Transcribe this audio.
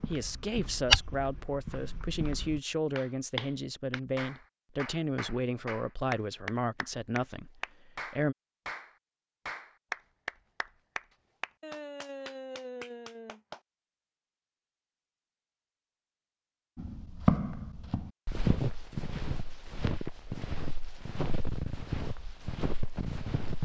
"He escapes us," growled Porthos, pushing his huge shoulder against the hinges, but in vain. D'Artagnan was waiting for a reply to his remark and said nothing.